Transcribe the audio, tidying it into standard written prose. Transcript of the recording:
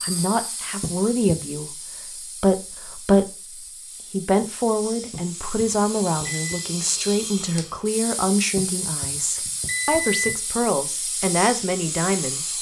I'm not half worthy of you. But he bent forward and put his arm around her, looking straight into her clear, unshrinking eyes. 5 or 6 pearls, and as many diamonds.